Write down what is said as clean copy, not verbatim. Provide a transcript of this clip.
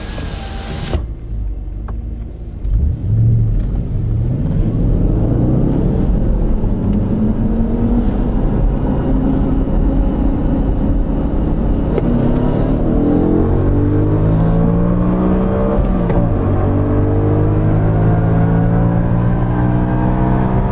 (no speech)